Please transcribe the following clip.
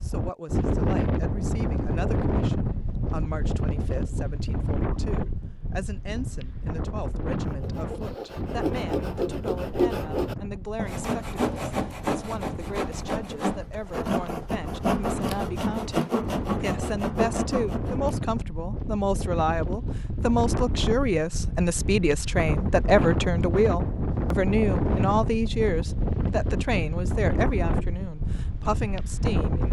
So what was his delight at receiving another commission on March 25, 1742, as an ensign in the 12th Regiment of Foot. That man with the $2 Panama and the glaring spectacles is one of the greatest judges that ever adorned the bench of Missinaba County. Yes, and the best too, the most comfortable, the most reliable, the most luxurious, and the speediest train that ever turned a wheel. Never knew, in all these years, that the train was there every afternoon, puffing up steam